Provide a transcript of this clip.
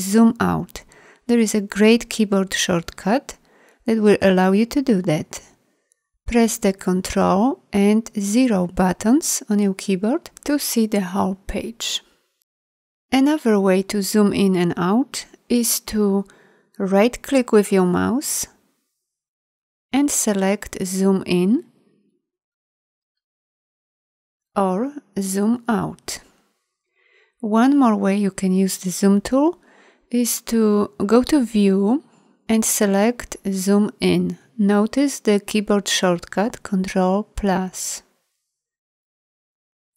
zoom out. There is a great keyboard shortcut that will allow you to do that. Press the Ctrl and 0 buttons on your keyboard to see the whole page. Another way to zoom in and out is to right-click with your mouse and select Zoom In or Zoom Out. One more way you can use the Zoom tool is to go to View and select Zoom In. Notice the keyboard shortcut Ctrl+.